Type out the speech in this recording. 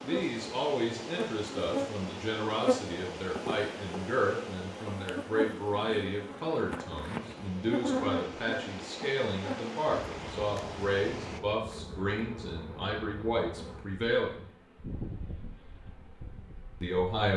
These always interest us from the generosity of their height and girth and from their great variety of color tones induced by the patchy scaling of the bark, with soft grays, buffs, greens, and ivory whites prevailing. The Ohio